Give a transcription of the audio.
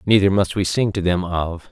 neither must we sing to them of